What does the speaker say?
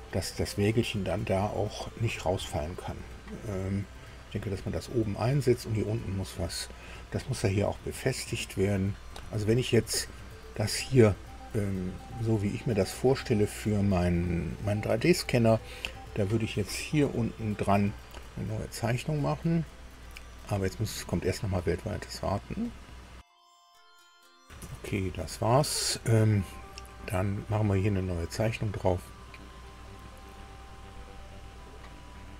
dass das Wägelchen dann da auch nicht rausfallen kann. Ich denke, dass man das oben einsetzt und hier unten muss das muss ja hier auch befestigt werden. Also wenn ich jetzt das hier, so wie ich mir das vorstelle für meinen 3D-Scanner, da würde ich jetzt hier unten dran eine neue Zeichnung machen. Aber jetzt kommt erst nochmal weltweites Warten. Okay, das war's. Dann machen wir hier eine neue Zeichnung drauf.